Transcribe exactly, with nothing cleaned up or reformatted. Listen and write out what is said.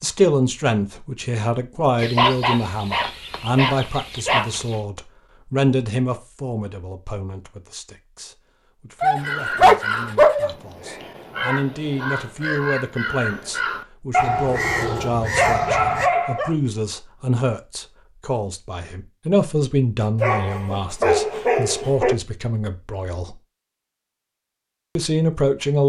skill and strength which he had acquired in wielding the hammer, and by practice with the sword, rendered him a formidable opponent with the sticks, which formed the weapons in many battles, and indeed not a few were the complaints which were brought before Giles Fletcher of bruises and hurts caused by him. Enough has been done, my young masters, and sport is becoming a broil. The scene approaching a